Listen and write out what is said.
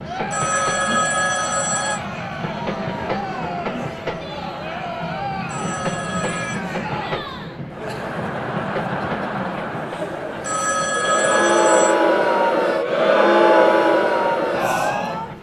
(no speech)